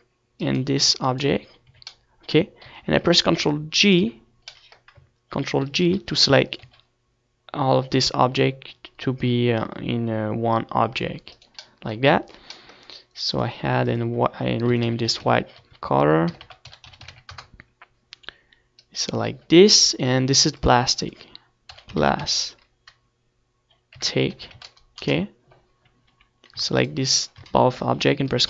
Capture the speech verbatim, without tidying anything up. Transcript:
in this object. Okay, and I press Control G, Control G to select all of this object to be uh, in uh, one object, like that. So I had and what I renamed this white color. So like this, and this is plastic, plastic. Okay, select this both object and press